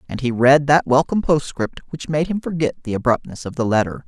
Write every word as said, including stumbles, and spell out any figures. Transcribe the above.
and he read that welcome postscript which made him forget the abruptness of the letter.